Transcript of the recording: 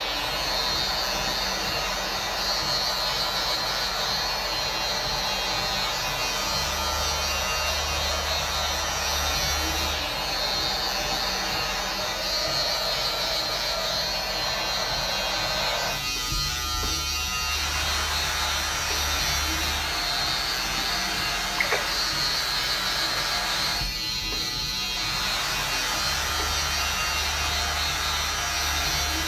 (no speech)